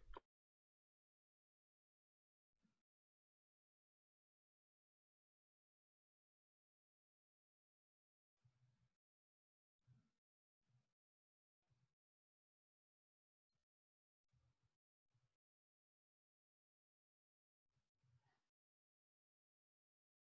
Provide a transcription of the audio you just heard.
(no speech)